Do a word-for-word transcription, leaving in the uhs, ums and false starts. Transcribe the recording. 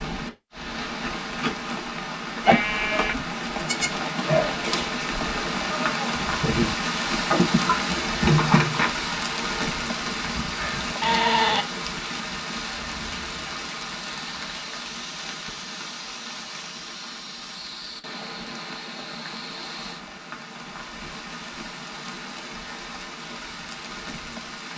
(no speech)